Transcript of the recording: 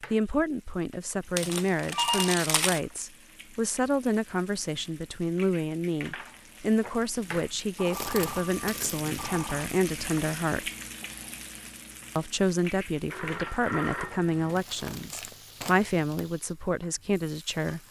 The important point of separating marriage from marital rights was settled in a conversation between Louis and me, in the course of which he gave proof of an excellent temper and a tender heart. Chosen deputy for the department at the coming elections. My family would support his candidature